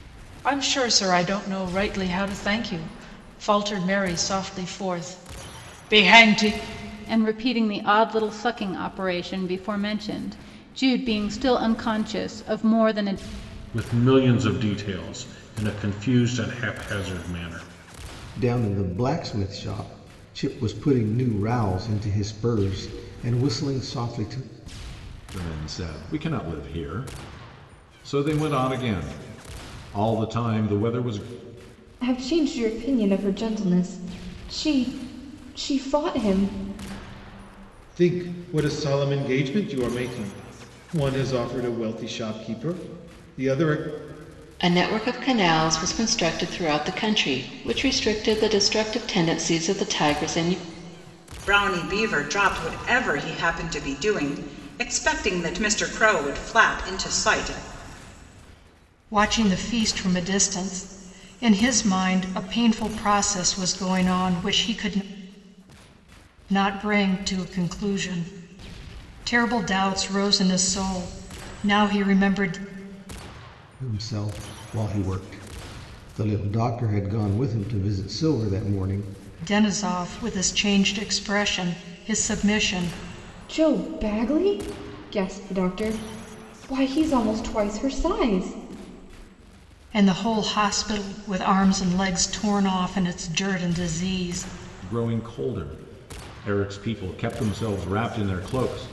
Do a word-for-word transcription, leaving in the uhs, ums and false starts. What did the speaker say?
I'm sure, sir, I don't know rightly how to thank you, faltered Mary softly forth. Be hanged to... And repeating the odd little sucking operation before mentioned, Jude being still unconscious of more than a... with millions of details in a confused and haphazard manner. Down in the blacksmith shop, Chip was putting new rowels into his spurs and whistling softly to... The men said, "We cannot live here." So they went on again. All the time the weather was... I have changed your opinion of her gentleness. She... she fought him. Think what a solemn engagement you are making. One has offered a wealthy shopkeeper, the other... A network of canals was constructed throughout the country, which restricted the destructive tendencies of the tigers and... Brownie Beaver dropped whatever he happened to be doing, expecting that Mister Crow would flap into sight. Watching the feast from a distance, in his mind a painful process was going on which he could not bring to a conclusion. Terrible doubts rose in his soul. Now he remembered himself while he worked. The little doctor had gone with him to visit Silver that morning. Denisov, with his changed expression, his submission. Joe Bagley? Gasped the doctor. Why, he's almost twice her size. And the whole hospital with arms and legs torn off in its dirt and disease. Growing colder. Eric's people kept themselves wrapped in their cloaks.